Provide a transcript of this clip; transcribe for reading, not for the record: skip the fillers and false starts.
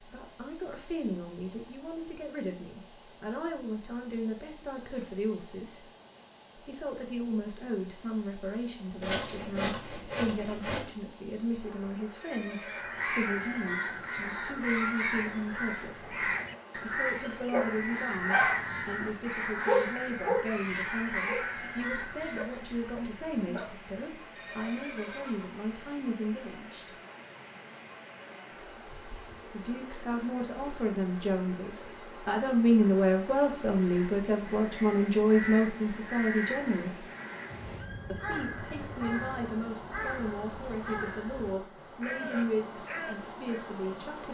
But I got a feeling on me that you wanted to get rid of me, and I all the time doing the best I could for the horses." He felt that he almost owed some reparation to the wretched man whom he had unfortunately admitted among his friends, whom he had used, and to whom he had been uncourteous. He caught his beloved in his arms, and with difficulty and labour gained the temple. "You have said what you have got to say, Major Tifto. I may as well tell you that my time is engaged." "The dukes have more to offer than the Joneses. I don't mean in the way of wealth only, but of what one enjoys most in society generally." The thief, hastening by the most solemn authorities of the law, laden with, and fearfully chuckling